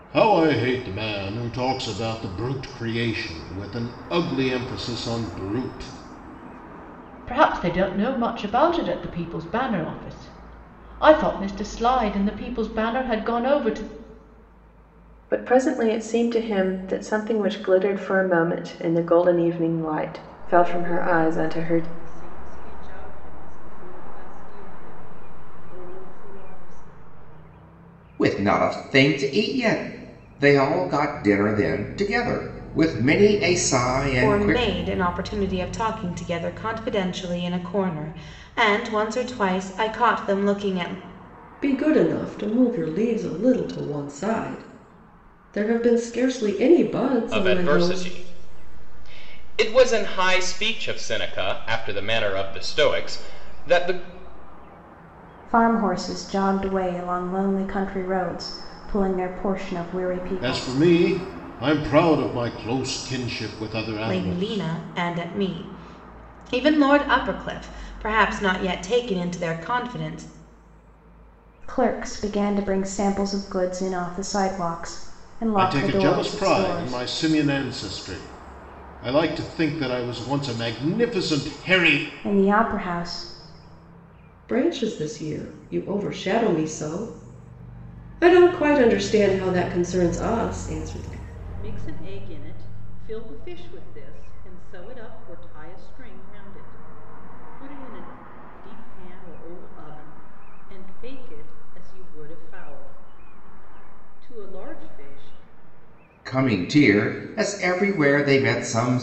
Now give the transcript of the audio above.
How I hate the man who talks about the brute creation with an ugly emphasis on brute. Perhaps they don't know much about it at the People's Banner office. I thought Mr. Slide and the People's Banner had gone over to... But presently it seemed to him that something which glittered for a moment in the golden evening light fell from her eyes onto her... With not a thing to eat yet. They all got dinner then together, with many a sigh and or made an opportunity of talking together confidentially in a corner, and once or twice I caught them looking at... Be good enough to move your leaves a little to one side. There have been scarcely any buds of adversity. It was in high speech of Seneca, after the manner of the Stoics, that the farm horses jogged away along lonely country roads, pulling their portion of weary people. As for me, I'm proud of my close kinship with other animals. Lady Lena and at me. Even Lord Uppercliff, perhaps not yet taken into their confidence. Clerks began to bring samples of goods in off the sidewalks and lock the doors. I take a jealous pride in my simian ancestry. I like to think that I was once a magnificent hairy... In the Opera House. Branches this year, you overshadow me so. I don't quite understand how that concerns us, answered the... Mix an egg in it, fill the fish with this, and sew it up or tie a string round it. Put it in a deep pan or old oven, and bake it as you would a fowl. To a large fish... Coming tear, as everywhere they met some